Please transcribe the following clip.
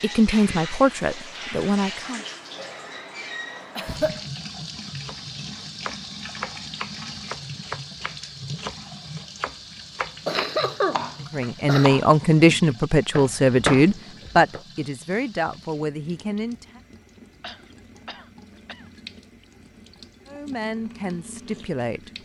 It contains my portrait, that when I come... enemy on condition of perpetual servitude, but it is very doubtful whether he can No man can stipulate